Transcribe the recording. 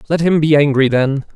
Let him be angry then.